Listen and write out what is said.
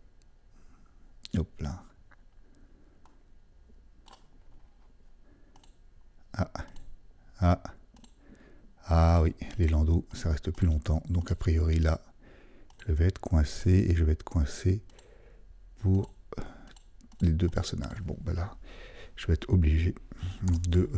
Hop là. Ah oui, les landaux, ça reste plus longtemps. Donc a priori là, je vais être coincé et je vais être coincé pour les deux personnages. Bon ben là, je vais être obligé de